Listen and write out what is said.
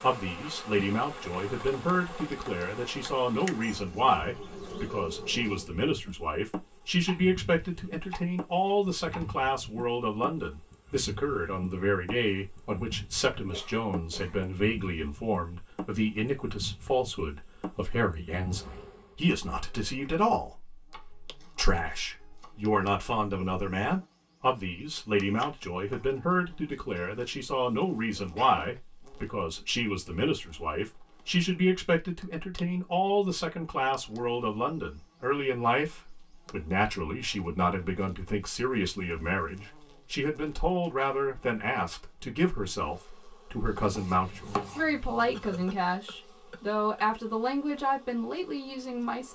Of these, Lady Mountjoy had been heard to declare that she saw no reason why, because she was the minister's wife, she should be expected to entertain all the second-class world of London. This occurred on the very day on which Septimus Jones had been vaguely informed of the iniquitous falsehood of Harry Annesley. "He is not deceived at all." "Trash! You are not fond of another man?" Of these, Lady Mountjoy had been heard to declare that she saw no reason why, because she was the minister's wife, she should be expected to entertain all the second-class world of London. Early in life, when naturally she would not have begun to think seriously of marriage, she had been told rather than asked to give herself to her cousin Mountjoy. Very polite, Cousin Cash. Though after the language I've been lately using myself,